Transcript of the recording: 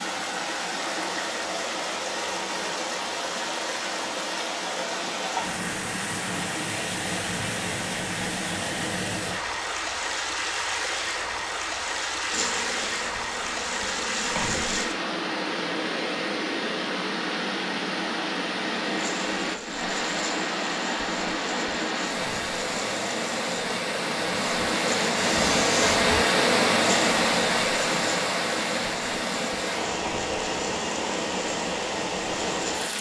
(no speech)